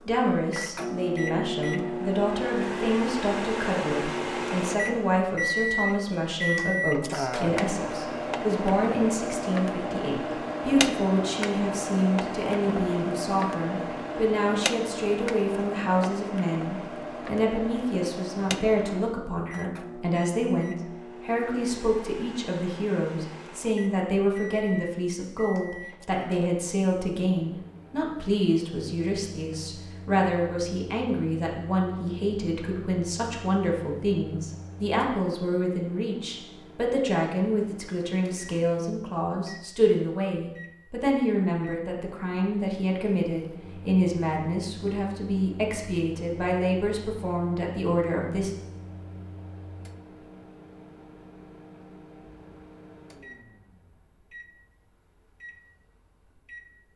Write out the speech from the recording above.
Damaris, Lady Masham, the daughter of the famous Dr. Cudworth, and second wife of Sir Thomas Masham of Oates in Essex, was born in 1658. Beautiful would she have seemed to any being who saw her, but now she had strayed away from the houses of men, and Epimetheus was not there to look upon her. And as they went, Heracles spoke to each of the heroes, saying that they were forgetting the fleece of gold that they had sailed to gain. Not pleased was Eurystheus, rather was he angry that one he hated could win such wonderful things. The apples were within reach, but the dragon, with its glittering scales and claws, stood in the way. But then he remembered that the crime that he had committed in his madness would have to be expiated by labors performed at the order of this.